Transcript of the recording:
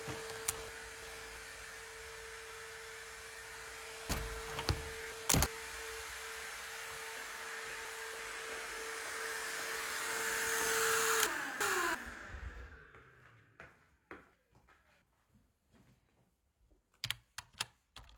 (no speech)